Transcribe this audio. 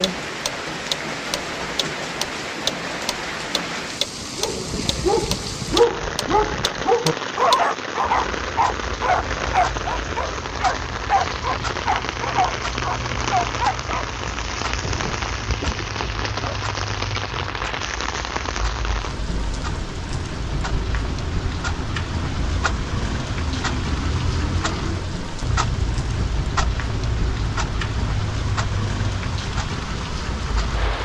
(no speech)